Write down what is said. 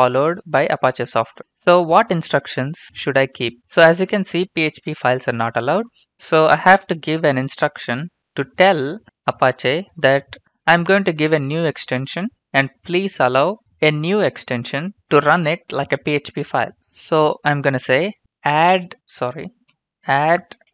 followed by Apache software. So what instructions should I keep? So as you can see, PHP files are not allowed. So I have to give an instruction to tell Apache that I'm going to give a new extension and please allow a new extension to run it like a PHP file. So I'm going to say add